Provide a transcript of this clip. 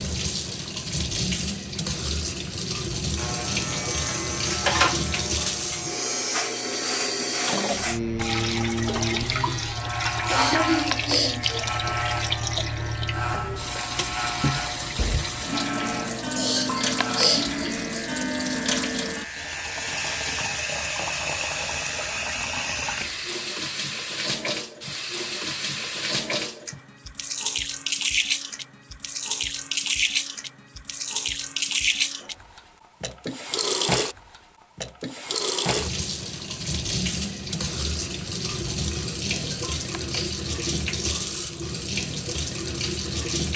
(no speech)